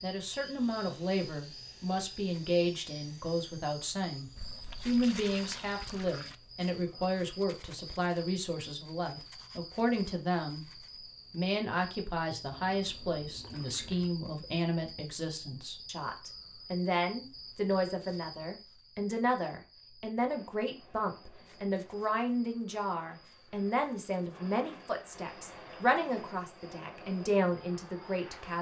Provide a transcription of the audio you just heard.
That a certain amount of labor must be engaged in goes without saying. Human beings have to live, and it requires work to supply the resources of life. According to them, man occupies the highest place in the scheme of animate existence. Shot, and then the noise of another, and another, and then a great bump, and a grinding jar, and then the sound of many footsteps running across the deck and down into the great cabin.